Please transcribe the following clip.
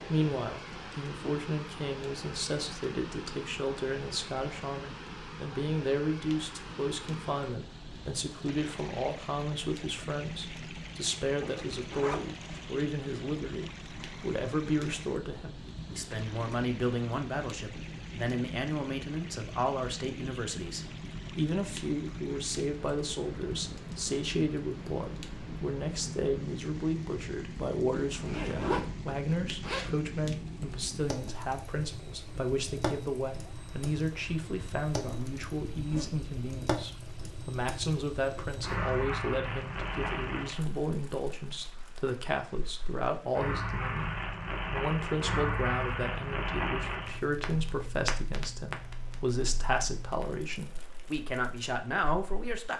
Meanwhile, the unfortunate king was necessitated to take shelter in the Scottish army, and being there reduced to close confinement and secluded from all commerce with his friends, despaired that his authority, or even his liberty, would ever be restored to him. We spend more money building one battleship than in the annual maintenance of all our state universities. Even a few who were saved by the soldiers, satiated with blood, were next day miserably butchered by orders from the general. Wagoners, coachmen, and postilions have principles by which they give the way, and these are chiefly founded on mutual ease and convenience. The maxims of that prince have always led him to give a reasonable indulgence to the Catholics throughout all his dominion. One principal ground of that enmity which the Puritans professed against him was this tacit toleration. We cannot be shot now, for we are stuck.